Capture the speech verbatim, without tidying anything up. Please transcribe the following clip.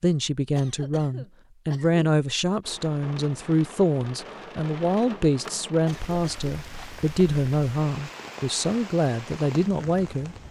Then she began to run, and ran over sharp stones and through thorns, and the wild beasts ran past her, but did her no harm. She was so glad that they did not wake her,